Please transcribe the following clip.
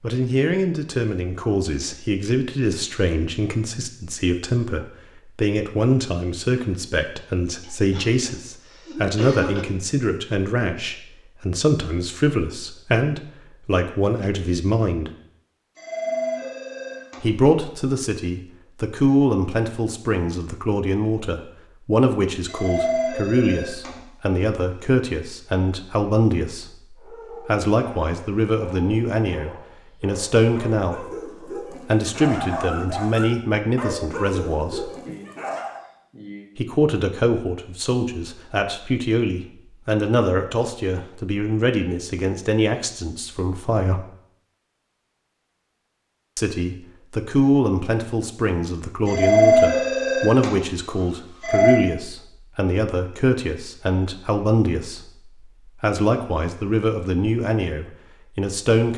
But in hearing and determining causes, he exhibited a strange inconsistency of temper, being at one time circumspect and sagacious, at another inconsiderate and rash, and sometimes frivolous, and like one out of his mind. He brought to the city the cool and plentiful springs of the Claudian water, one of which is called Caeruleus, and the other Curtius and Albundius, as likewise the river of the New Anio, in a stone canal, and distributed them into many magnificent reservoirs. He quartered a cohort of soldiers at Puteoli, and another at Ostia, to be in readiness against any accidents from fire. City, the cool and plentiful springs of the Claudian water, one of which is called Caeruleus, and the other Curtius and Albundius, as likewise the river of the New Anio, in a stone